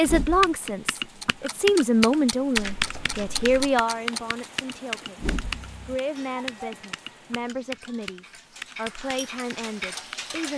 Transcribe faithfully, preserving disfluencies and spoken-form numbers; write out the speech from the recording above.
Is it long since? It seems a moment only. Yet here we are in bonnets and tailcoats, grave men of business, members of committees. Our playtime ended, even